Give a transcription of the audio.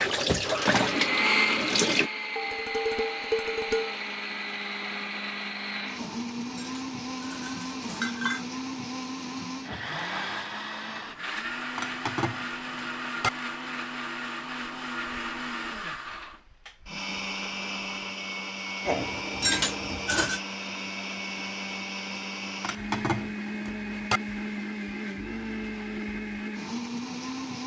(no speech)